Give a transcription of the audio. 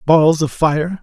balls of fire.